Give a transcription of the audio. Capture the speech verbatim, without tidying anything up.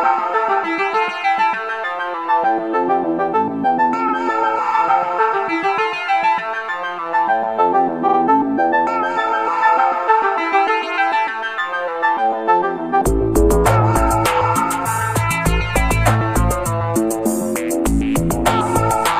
(no speech)